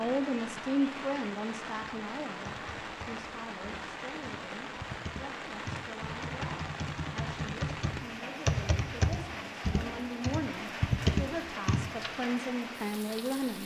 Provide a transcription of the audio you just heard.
Old and esteemed friend on Staten Island, whose father stayed with him, left next July as she used to come regularly to his house on Monday morning to her task of cleansing family linen.